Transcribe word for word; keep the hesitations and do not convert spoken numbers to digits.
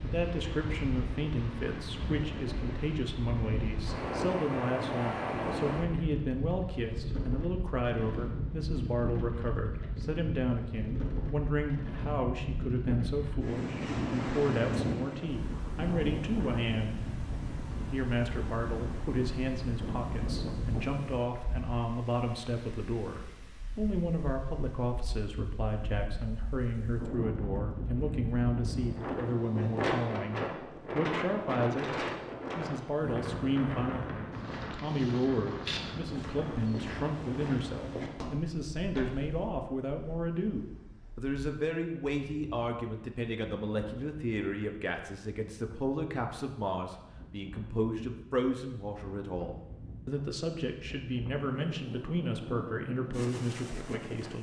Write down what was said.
That description of fainting fits, which is contagious among ladies, seldom lasts long. So when he had been well kissed and a little cried over, Missus Bartle recovered, set him down again, wondering how she could have been so foolish, and poured out some more tea. "I'm ready too, I am." Here Master Bartle put his hands in his pockets and jumped off and on the bottom step of the door. "Only one of our public offices," replied Jackson, hurrying her through a door and looking round to see if the other women were following. "Look sharp, Isaac." Missus Bartle screamed violently. Tommy roared. Missus Gluckman was shrunk within herself, and Missus Sanders made off without more ado. There is a very weighty argument depending on the molecular theory of gases against the polar caps of Mars being composed of frozen water at all. "That the subject should be never mentioned between us, Parker," interposed Mister Pickwick hastily.